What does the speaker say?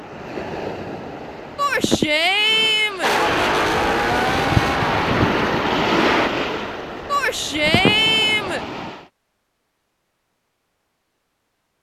For shame! For shame!